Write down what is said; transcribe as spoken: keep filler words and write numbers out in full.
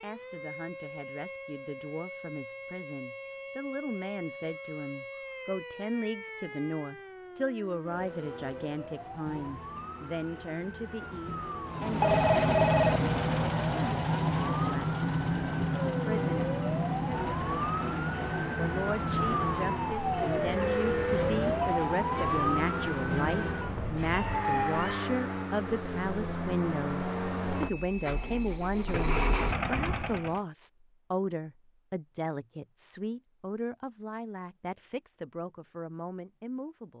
After the hunter had rescued the dwarf from his prison, the little man said to him, "Go ten leagues to the north till you arrive at a gigantic pine, then turn to the east and go the prisoner. The Lord Chief Justice condemns you to be for the rest of your natural life master washer of the palace windows." Through the window came a wandering, perhaps a lost, odor, a delicate, sweet odor of lilac that fixed the broker for a moment immovable.